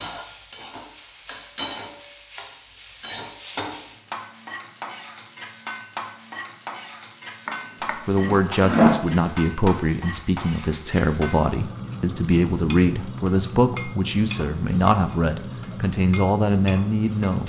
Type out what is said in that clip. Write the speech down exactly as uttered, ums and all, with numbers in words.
For the word justice would not be appropriate in speaking of this terrible body, is to be able to read, for this book, which you, sir, may not have read, contains all that a man need know